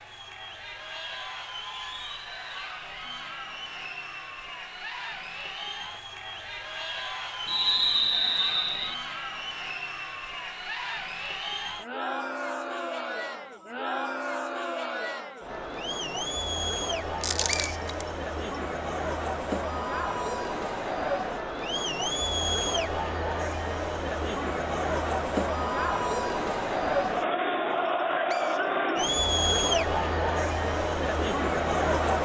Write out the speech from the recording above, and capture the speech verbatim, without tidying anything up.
(no speech)